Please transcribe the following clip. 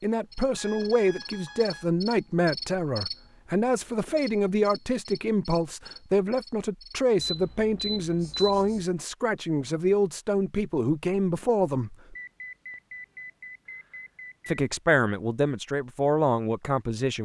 in that personal way that gives death a nightmare terror. And as for the fading of the artistic impulse, they have left not a trace of the paintings and drawings and scratchings of the old stone people who came before them. The experiment will demonstrate before long what composition